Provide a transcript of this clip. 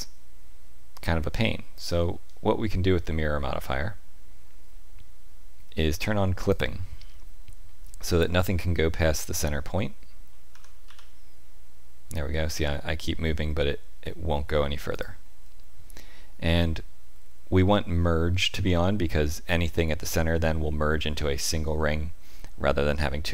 kind of a pain. So what we can do with the mirror modifier is turn on clipping so that nothing can go past the center point. There we go. See, I keep moving, but it won't go any further. And we want merge to be on because anything at the center then will merge into a single ring rather than having two